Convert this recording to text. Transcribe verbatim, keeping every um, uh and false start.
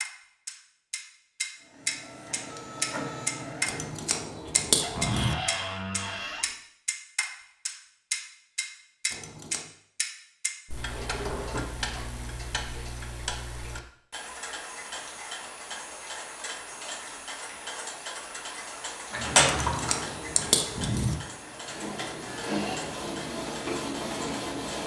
(no speech)